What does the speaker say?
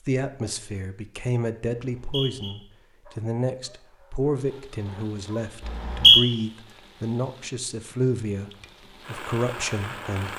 The atmosphere became a deadly poison to the next poor victim who was left to breathe the noxious effluvia of corruption and